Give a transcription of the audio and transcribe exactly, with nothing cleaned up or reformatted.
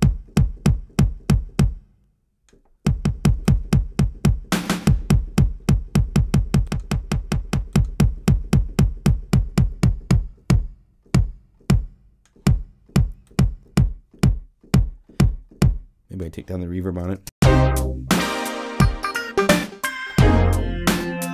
Maybe I take down the reverb on it.